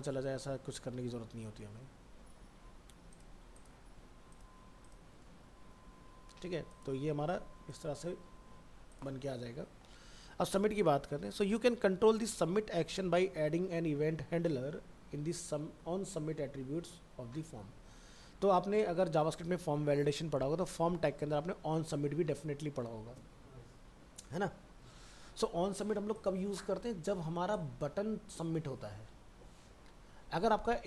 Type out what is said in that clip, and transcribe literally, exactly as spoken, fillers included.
चला जाए, ऐसा कुछ करने की ज़रूरत नहीं होती हमें। ठीक है, तो ये हमारा इस तरह से बन के आ जाएगा। अब सबमिट की बात करते हैं। So you can control the submit action by adding an event handler in the some on submit attributes of the form. तो आपने अगर जावास्क्रिप्ट में फॉर्म वैलिडेशन पढ़ा होगा तो फॉर्म टैग के अंदर आपने ऑन सबमिट भी डेफिनेटली पढ़ा होगा, है ना। सो ऑन सबमिट हम लोग कब यूज़ करते हैं, जब हमारा बटन सबमिट होता है। अगर आपका